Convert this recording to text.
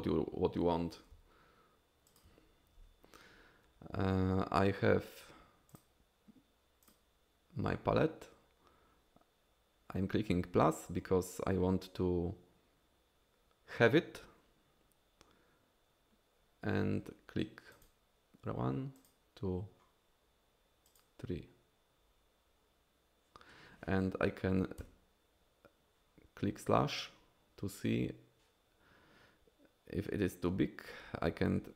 what you want. I have my palette. I'm clicking plus because I want to have it, and click 1, 2, 3, and I can click slash to see if it is too big. I can